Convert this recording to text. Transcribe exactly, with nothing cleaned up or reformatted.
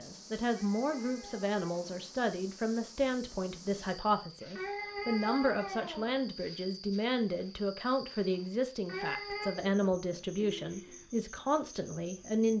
that as more groups of animals are studied from the standpoint of this hypothesis, the number of such land bridges demanded to account for the existing facts of animal distribution is constantly and